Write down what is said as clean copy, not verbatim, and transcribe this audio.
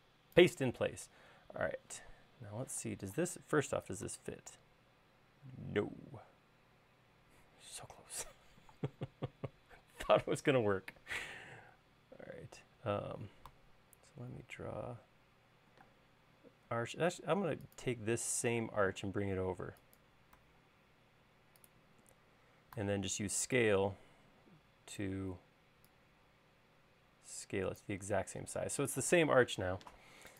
Paste in place. All right. Now let's see. Does this, first off, does this fit? No. So close. Thought it was going to work. All right. So let me draw arch. Actually, I'm going to take this same arch and bring it over. And then just use scale to scale it to the exact same size. So it's the same arch now.